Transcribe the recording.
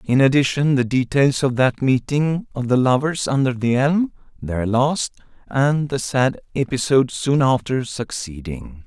In addition, the details of that meeting of the lovers under the elm, their last, and the sad episode soon after succeeding.